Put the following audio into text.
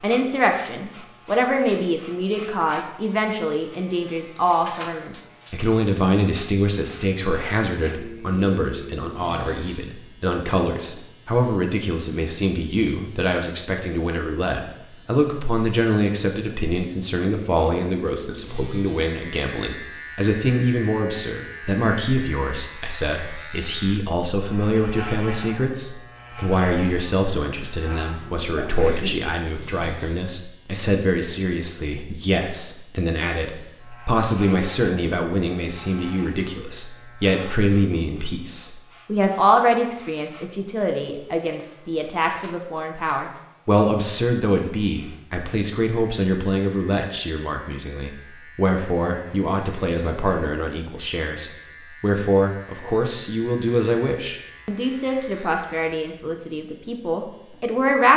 An insurrection, whatever may be its immediate cause, eventually endangers all government. I can only divine and distinguish that stakes were hazarded on numbers and on odd or even, and on colors. However ridiculous it may seem to you that I was expecting to win at roulette, I look upon the generally accepted opinion concerning the folly and the grossness of hoping to win at gambling as a thing even more absurd. "That Marquis of yours," I said, "is he also familiar with your family secrets? And why are you yourself so interested in them?" was her retort, and she eyed me with dry grimness. I said very seriously, "Yes," and then added, "Possibly my certainty about winning may seem to you ridiculous, yet pray leave me in peace. We have already experienced its utility against the attacks of a foreign power." "Well, absurd though it be, I place great hopes on your playing of roulette," she remarked musingly. "Wherefore, you ought to play as my partner and on equal shares. Wherefore, of course, you will do as I wish." "Conducive to the prosperity and felicity of the people, it were a